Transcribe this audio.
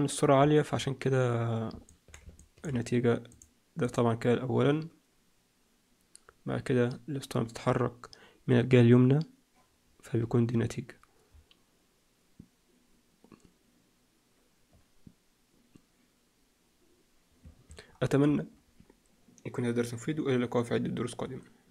السرعة عالية، فعشان كده النتيجة ده طبعا كده اولا. بعد كده الاسطوانة بتتحرك من الجهة اليمنى، فبيكون دي نتيجة. اتمنى يكون هذا الدرس مفيد، والى اللقاء في عدة دروس قادمة.